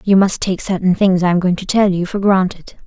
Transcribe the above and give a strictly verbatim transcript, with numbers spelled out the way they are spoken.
You must take certain things I'm going to tell you for granted.